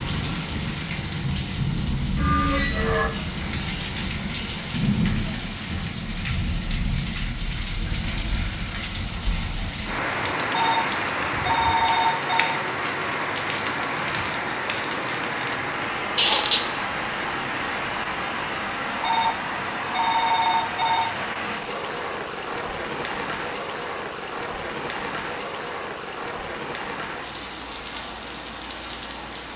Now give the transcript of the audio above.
(no speech)